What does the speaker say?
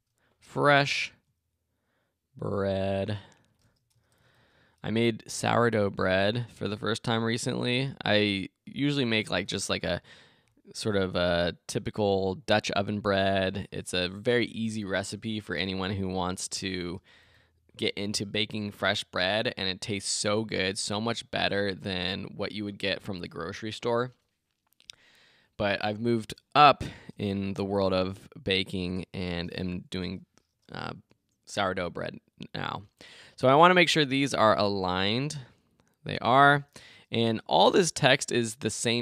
fresh bread. I made sourdough bread for the first time recently. I usually make just a sort of a typical Dutch oven bread. It's a very easy recipe for anyone who wants to get into baking fresh bread, and it tastes so good, so much better than what you would get from the grocery store. But I've moved up in the world of baking and am doing sourdough bread now. So I want to make sure these are aligned. They are. And all this text is the same